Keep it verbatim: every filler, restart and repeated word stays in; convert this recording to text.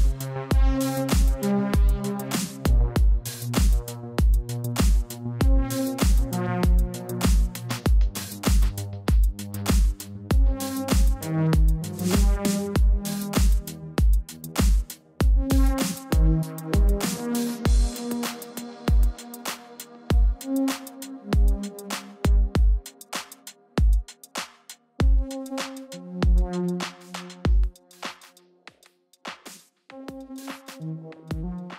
(no speech)